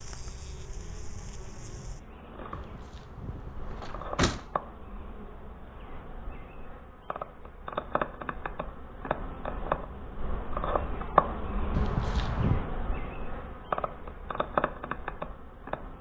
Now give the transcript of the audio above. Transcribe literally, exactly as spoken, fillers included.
(no speech)